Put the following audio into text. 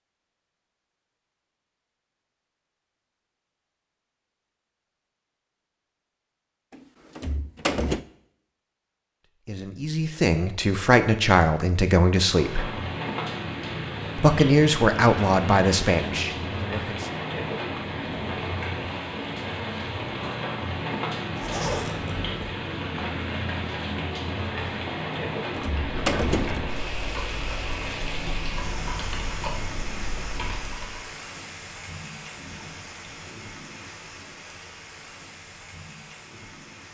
Is an easy thing to frighten a child into going to sleep. Buccaneers were outlawed by the Spanish.